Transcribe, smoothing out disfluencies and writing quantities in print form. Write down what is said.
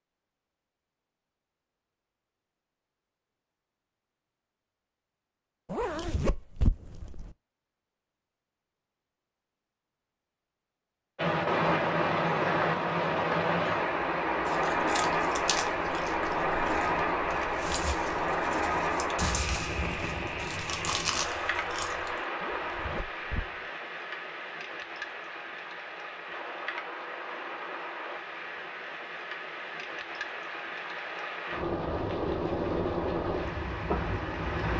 (no speech)